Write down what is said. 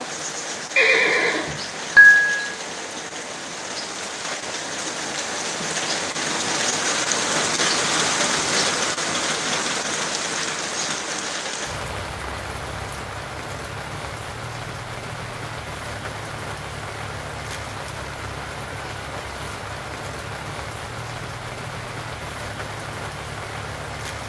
(no speech)